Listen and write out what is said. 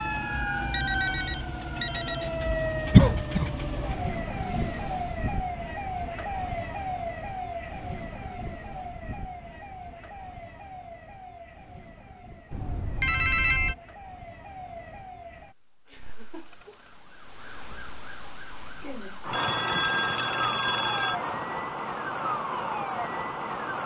Goodness.